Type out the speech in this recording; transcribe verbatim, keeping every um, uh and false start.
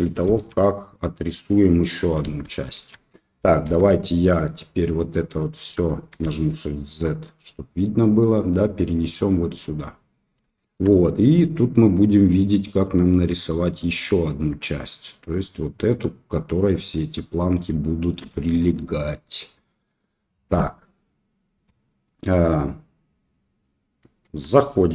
после того, как отрисуем еще одну часть. Так, давайте я теперь вот это вот все, нажму Shift-Z, чтобы видно было, да, перенесем вот сюда. Вот, и тут мы будем видеть, как нам нарисовать еще одну часть. То есть вот эту, к которой все эти планки будут прилегать. Так. Заходим.